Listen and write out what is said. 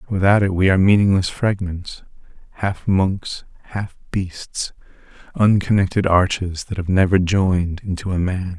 Without it we are meaningless fragments, half monks, half beasts, unconnected arches that have never joined into a man.